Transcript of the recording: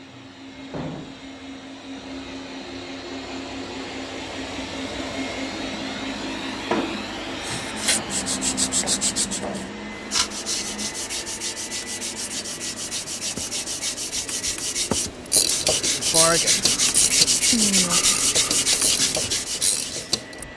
Before I get